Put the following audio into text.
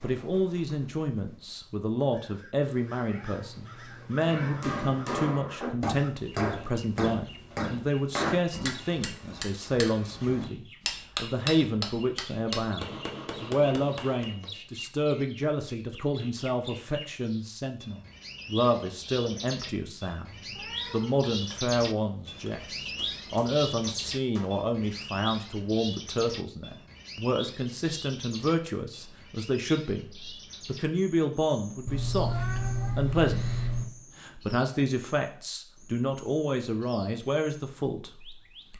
But if all these enjoyments were the lot of every married person, men would become too much contented with the present life, and they would scarcely think, as they sail on smoothly, of the haven for which they are bound. Where love reigns, disturbing jealousy doth call himself affection's sentinel. Love is still an emptier sound, the modern fair one's jest, on earth unseen or only found to warm the turtle's nest, were as consistent and virtuous as they should be. The connubial bond would be soft and pleasant. But as these effects do not always arise, where is the fault?